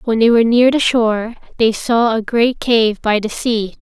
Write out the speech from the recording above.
When they were near the shore, they saw a great cave by the sea.